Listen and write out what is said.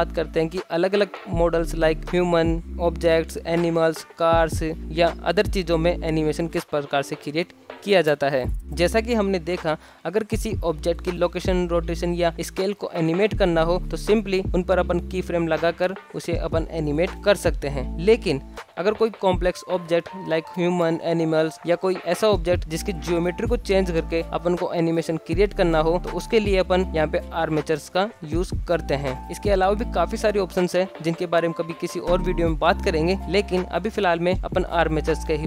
बात करते हैं कि अलग अलग models like human, objects, animals, cars या अदर चीज़ों में एनिमेशन किस प्रकार से क्रिएट किया जाता है। जैसा कि हमने देखा, अगर किसी ऑब्जेक्ट की लोकेशन, रोटेशन या स्केल को एनिमेट करना हो तो सिंपली उन पर अपन की फ्रेम लगाकर उसे अपन एनिमेट कर सकते हैं। लेकिन अगर कोई complex object like human, animals या कोई ऐसा ऑब्जेक्ट जिसकी ज्योमेट्री को चेंज करके अपन को एनिमेशन क्रिएट करना हो तो उसके लिए अपन यहाँ पे आर्मेचर्स का यूज करते हैं। इसके अलावा भी काफी सारे ऑप्शंस हैं जिनके बारे में कभी किसी और वीडियो में बात करेंगे, लेकिन अभी फिलहाल में अपन आर्मेचर्स के